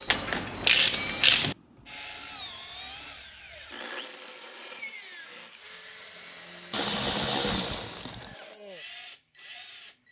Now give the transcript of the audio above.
(no speech)